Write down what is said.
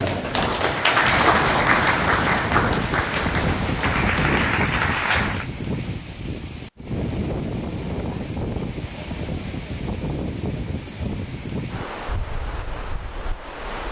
(no speech)